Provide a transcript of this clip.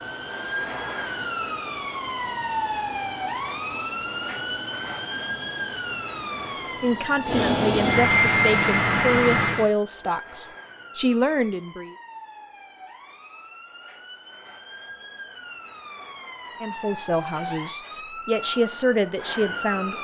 Incontinently invest the stake in spurious oil stocks. She learned in brief. And wholesale houses. Yet she asserted that she had found